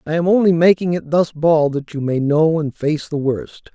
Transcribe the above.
I am only making it thus bald that you may know and face the worst.